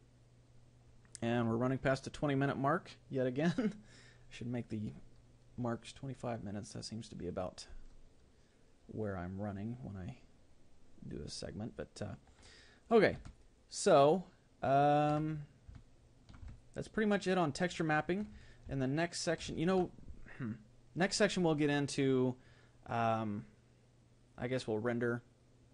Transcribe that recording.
And we're running past the 20-minute mark yet again. Should make the marks 25 minutes. That seems to be about where I'm running when I do a segment. But okay, so that's pretty much it on texture mapping. In the next section, next section we'll get into, I guess we'll render